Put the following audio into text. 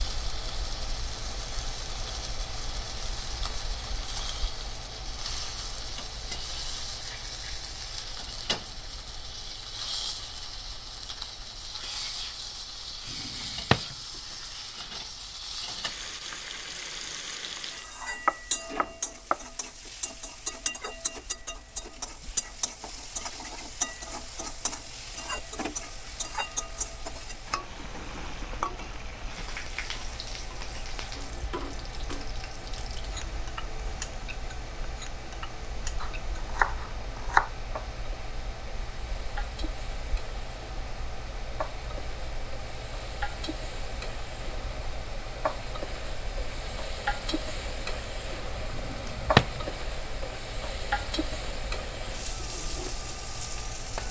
(no speech)